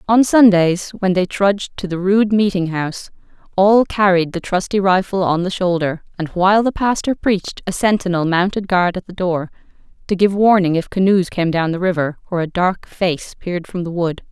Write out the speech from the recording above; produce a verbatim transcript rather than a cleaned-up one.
On Sundays, when they trudged to the rude meeting house, all carried the trusty rifle on the shoulder, and while the pastor preached, a sentinel mounted guard at the door, to give warning if canoes came down the river or a dark face peered from the wood.